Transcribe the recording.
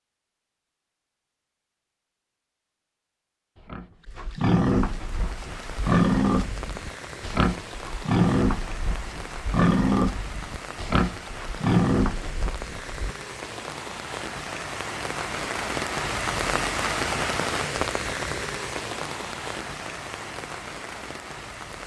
(no speech)